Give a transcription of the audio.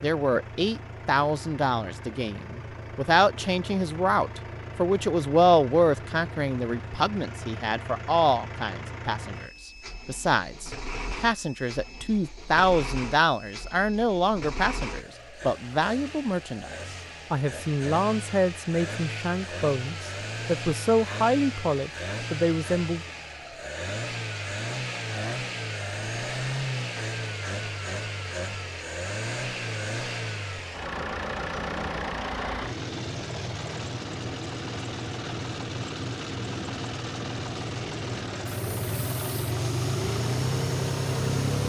there were $8,000 to gain, without changing his route, for which it was well worth conquering the repugnance he had for all kinds of passengers. Besides, passengers at $2,000 are no longer passengers, but valuable merchandise. I have seen lance heads made from shank bones that were so highly polished that they resembled